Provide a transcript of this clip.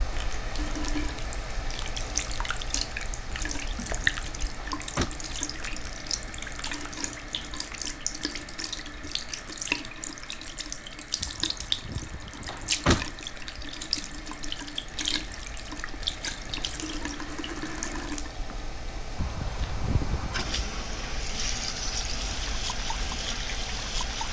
(no speech)